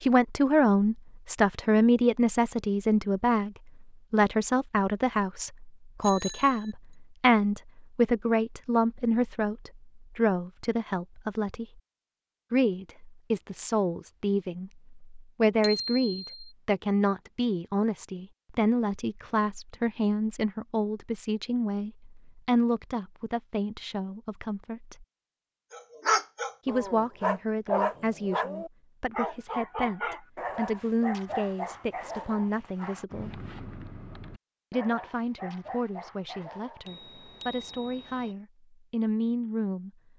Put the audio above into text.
She went to her own, stuffed her immediate necessities into a bag, let herself out of the house, called a cab, and, with a great lump in her throat, drove to the help of Letty. Greed is the soul's thieving. Where there is greed, there cannot be honesty. Then Letty clasped her hands in her old beseeching way, and looked up with a faint show of comfort. He was walking hurriedly, as usual, but with his head bent, and a gloomy gaze fixed upon nothing visible. He did not find her in the quarters where she had left her, but a story higher, in a mean room,